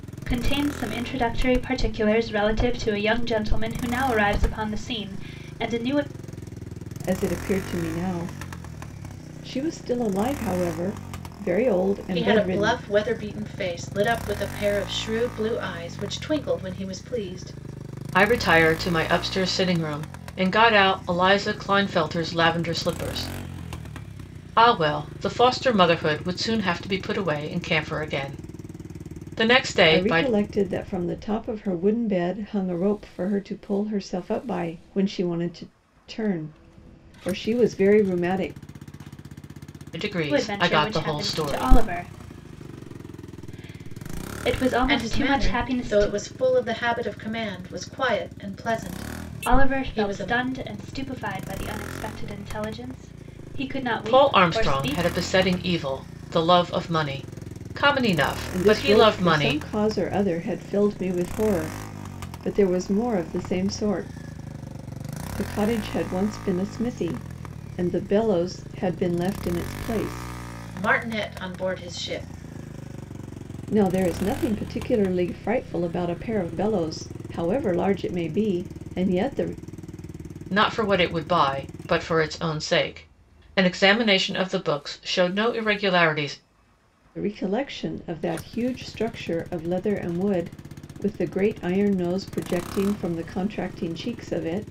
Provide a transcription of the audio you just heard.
contains some introductory particulars relative to a young gentleman who now arrives upon the scene, and a new as it appeared to me now. She was still alive, however, very old and bedridden. He had a bluff, weather-beaten face, lit up with a pair of shrewd blue eyes which twinkled when he was pleased. I retired to my upstairs sitting room, and got out Eliza Kleinfelter's lavender slippers. Ah well, the foster motherhood would soon have to be put away and camphor again. The next day, I recollected that from the top of her wooden bed hung a rope for her to pull herself up by when she wanted to turn, for she was very rheumatic. Degrees, I got the whole story. To Oliver. It was almost too much happiness, though it was full of the habit of command, was quiet and pleasant. Oliver felt stunned and stupefied by the unexpected intelligence. He could not weep. Paul Armstrong had a besetting evil, the love of money. Common enough, but he loved money. For some cause or other had filled me with horror, but there was more of the same sort. The cottage had once been a smithy, and the bellows had been left in its place. Martinet on board his ship. Now there is nothing particularly frightful about a pair of bellows, however large it may be, and yet not for what it would buy, but for its own sake. An examination of the books showed no irregularities. The recollection of that huge structure of leather and wood, with the great iron nose projecting from the contracting cheeks of it,